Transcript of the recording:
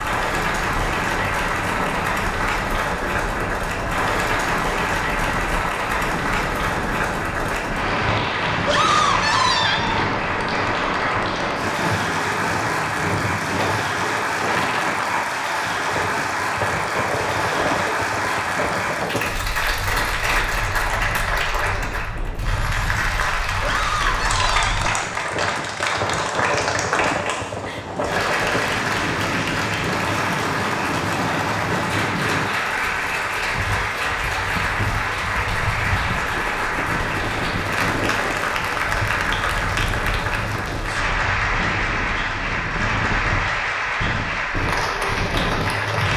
(no speech)